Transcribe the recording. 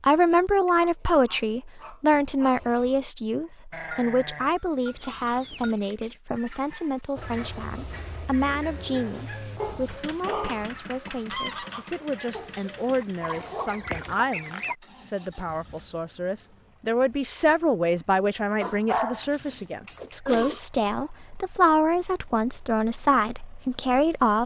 I remember a line of poetry learnt in my earliest youth, and which I believe to have emanated from a sentimental Frenchman, a man of genius, with whom my parents were acquainted. If it were just an ordinary sunken island, said the powerful sorceress, there would be several ways by which I might bring it to the surface again. It grows stale, the flower is at once thrown aside, and carried off